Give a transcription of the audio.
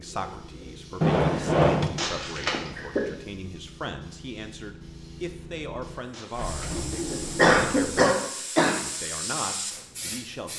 Socrates for making stage preparation for entertaining his friends, he answered, "If they are friends of ours, if they are not, we shall